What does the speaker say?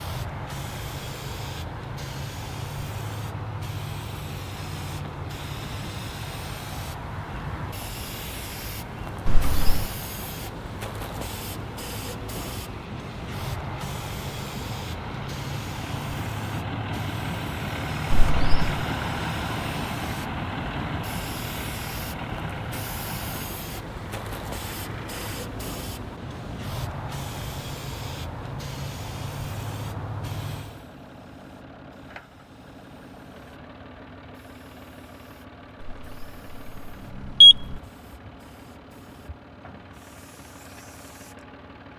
(no speech)